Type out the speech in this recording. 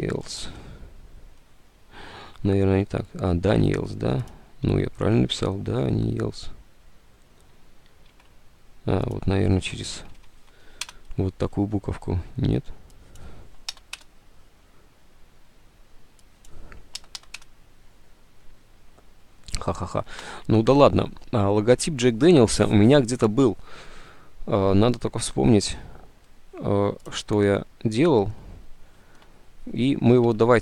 Даниэлс. Наверное, не так. А, Даниэлс, да? Ну, я правильно написал. Даниэлс. А, вот, наверное, через вот такую буковку. Нет? Ха-ха-ха. Ну да ладно. Логотип Джек Дэниелса у меня где-то был. Надо только вспомнить, что я делал. И мы его давайте